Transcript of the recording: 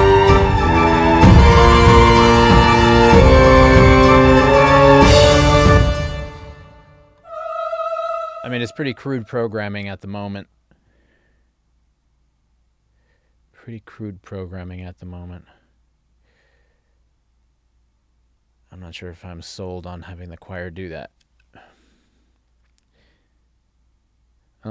I mean, it's pretty crude programming at the moment. I'm not sure if I'm sold on having the choir do that.